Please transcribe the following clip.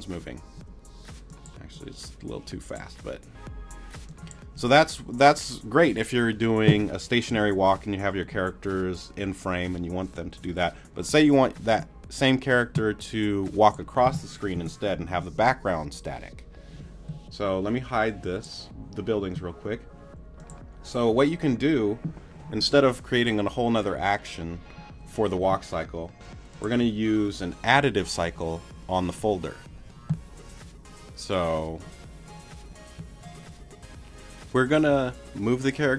It's moving. Actually, it's a little too fast, but so that's great if you're doing a stationary walk and you have your characters in frame and you want them to do that. But say you want that same character to walk across the screen instead and have the background static. So let me hide the buildings real quick. So what you can do, instead of creating a whole nother action for the walk cycle, we're going to use an additive cycle on the folder. So we're going to move the character